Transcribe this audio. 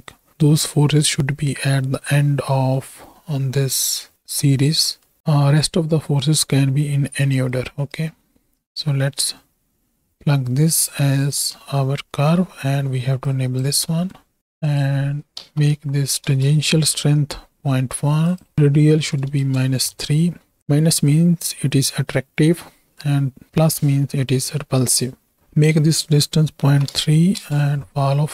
Those forces should be at the end of this series. Rest of the forces can be in any order. Okay, so let's plug this as our curve, and we have to enable this one and make this tangential strength 0.1. Radial should be -3. Minus means it is attractive and plus means it is repulsive. Make this distance 0.3 and follow